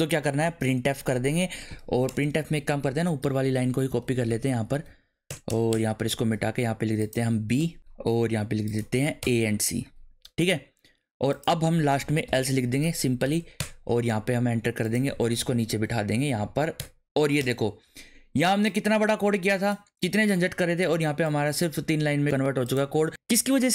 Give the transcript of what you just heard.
तो क्या करना है, printf कर देंगे और printf में एक काम करते हैं ना, ऊपर वाली लाइन को ही कॉपी कर लेते हैं यहाँ पर और यहाँ पर इसको मिटा के यहाँ पे लिख देते हैं हम b और यहाँ पे लिख देते हैं a and c, ठीक है। और अब हम लास्ट में else लिख देंगे सिंपली और यहाँ पे हम एंटर कर देंगे और इसको नीचे बिठा देंगे यहाँ पर। और ये देखो यहाँ हमने कितना बड़ा कोड किया था, कितने झंझट कर रहे थे और यहाँ पे हमारा सिर्फ 3 लाइन में कन्वर्ट हो चुका कोड। किसकी वजह